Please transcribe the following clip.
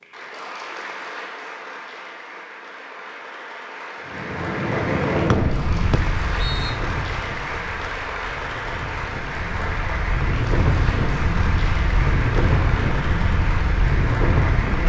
(no speech)